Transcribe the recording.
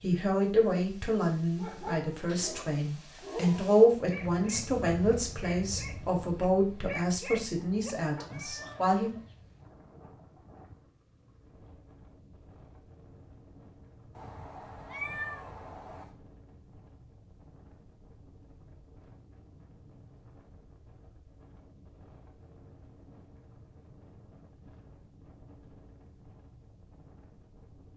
He hurried away to London by the first train and drove at once to Randall's place of abode to ask for Sidney's address.